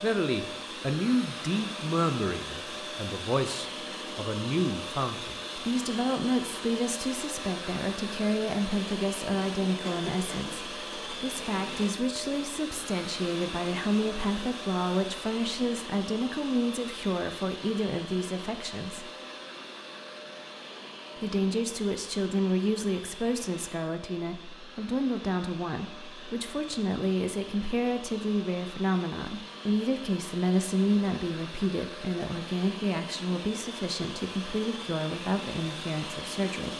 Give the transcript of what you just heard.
Verily, a new deep murmuring, and the voice of a new fountain. These developments lead us to suspect that Urticaria and pemphigus are identical in essence. This fact is richly substantiated by the homeopathic law, which furnishes identical means of cure for either of these affections. The dangers to which children were usually exposed in scarlatina have dwindled down to one, which fortunately is a comparatively rare phenomenon. In either case, the medicine need not be repeated, and the organic reaction will be sufficient to complete a cure without the interference of surgery.